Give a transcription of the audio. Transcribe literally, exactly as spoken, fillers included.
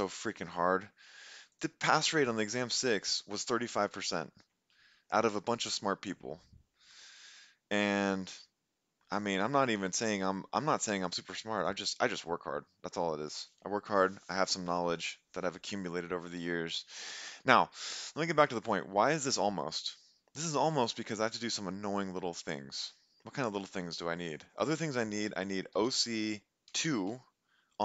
so freaking hard. The pass rate on the exam six was thirty-five percent out of a bunch of smart people. And I mean, I'm not even saying I'm I'm not saying I'm super smart. I just I just work hard. That's all it is. I work hard. I have some knowledge that I've accumulated over the years. Now, let me get back to the point. Why is this almost? This is almost because I have to do some annoying little things. What kind of little things do I need? Other things I need, I need O C two